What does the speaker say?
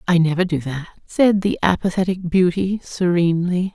"I never do that," said the apathetic beauty serenely.